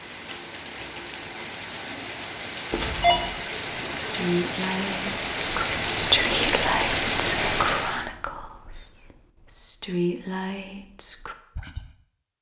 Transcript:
Streetlight Chronicles. Streetlight